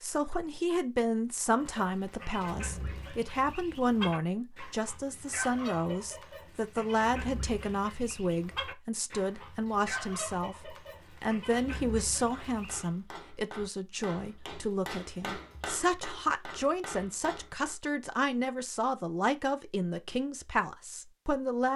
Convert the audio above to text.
So when he had been some time at the palace, it happened one morning, just as the sun rose, that the lad had taken off his wig and stood and washed himself, and then he was so handsome it was a joy to look at him. Such hot joints and such custards I never saw the like of in the king's palace. When the lad